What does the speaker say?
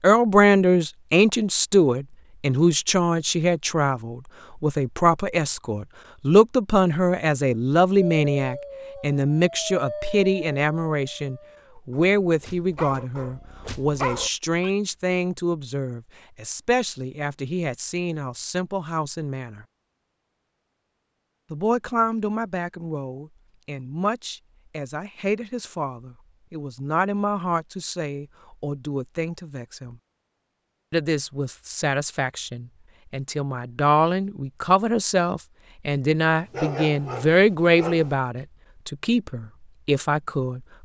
Earl Brander's ancient steward, in whose charge she had traveled with a proper escort, looked upon her as a lovely maniac, and the mixture of pity and admiration wherewith he regarded her was a strange thing to observe, especially after he had seen our simple house and manner. The boy climbed on my back and rode, and much as I hated his father, it was not in my heart to say or do a thing to vex him. I did this with satisfaction until my darling recovered herself, and then I began very gravely about it to keep her, if I could,